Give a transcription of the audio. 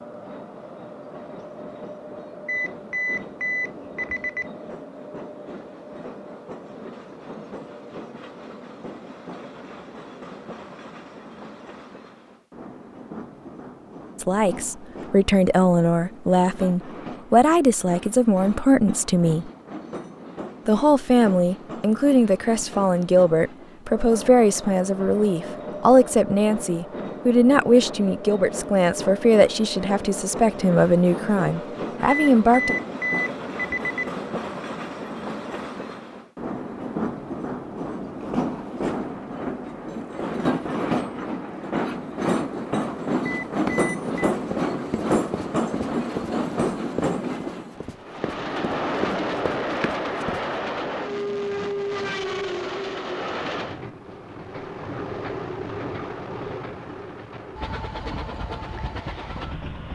Dislikes, returned Eleanor, laughing. What I dislike is of more importance to me. The whole family, including the crestfallen Gilbert, proposed various plans of relief, all except Nancy, who did not wish to meet Gilbert's glance for fear that she should have to suspect him of a new crime. Having embarked